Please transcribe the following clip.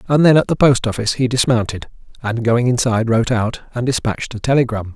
and then at the post office he dismounted, and going inside wrote out and dispatched a telegram.